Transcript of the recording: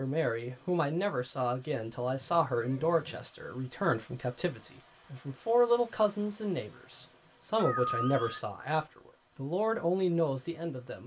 Mary, whom I never saw again till I saw her in Dorchester, returned from captivity, and from 4 little cousins and neighbors, some of which I never saw afterward. The Lord only knows the end of them.